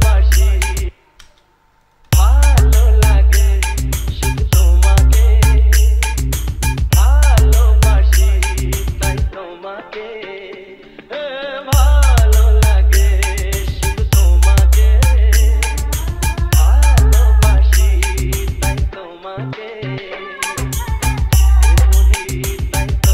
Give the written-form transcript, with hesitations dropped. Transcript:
(no speech)